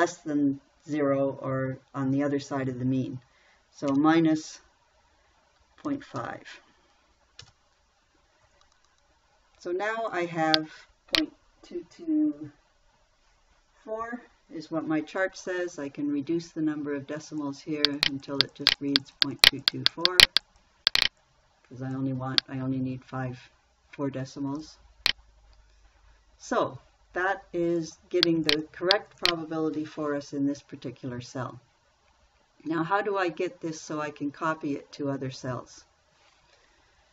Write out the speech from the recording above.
less than 0 or on the other side of the mean. So minus 0.5. So now I have 0.224 is what my chart says. I can reduce the number of decimals here until it just reads 0.224 because I only need 4 decimals. So that is getting the correct probability for us in this particular cell. Now how do I get this so I can copy it to other cells?